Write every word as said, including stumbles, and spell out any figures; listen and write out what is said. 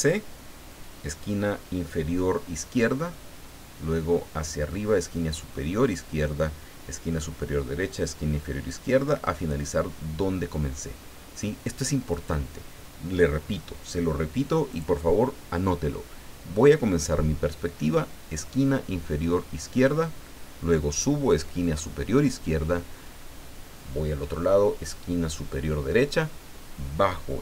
C, esquina inferior izquierda, luego hacia arriba, esquina superior izquierda, esquina superior derecha, esquina inferior izquierda, a finalizar donde comencé. ¿Sí? Esto es importante. Le repito, se lo repito y por favor anótelo. Voy a comenzar mi perspectiva, esquina inferior izquierda, luego subo esquina superior izquierda, voy al otro lado, esquina superior derecha, bajo